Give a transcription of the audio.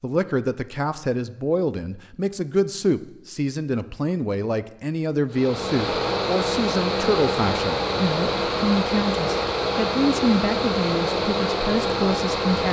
The liquor that the calf's head is boiled in makes a good soup, seasoned in a plain way like any other veal soup, or seasoned turtle fashion. The Countess. That brings him back again as Cooper's post horses and